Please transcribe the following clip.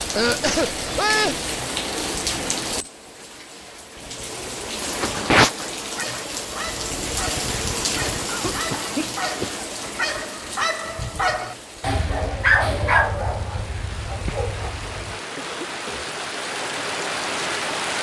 (no speech)